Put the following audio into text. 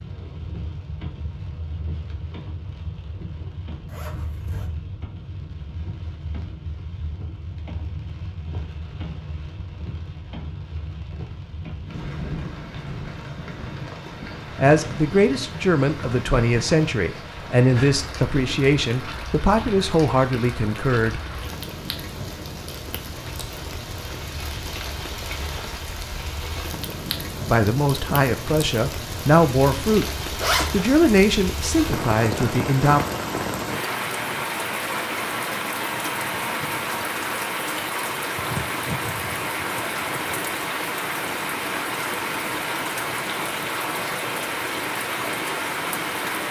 As the greatest German of the 20th century, and in this appreciation, the populace wholeheartedly concurred. By the Most High of Prussia, now bore fruit. The German nation sympathized with the indomitable.